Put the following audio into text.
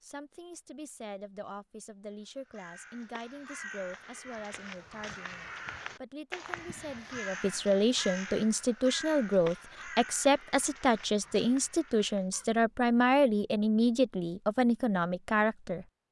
Something is to be said of the office of the leisure class in guiding this growth as well as in retarding it. But little can be said here of its relation to institutional growth, except as it touches the institutions that are primarily and immediately of an economic character.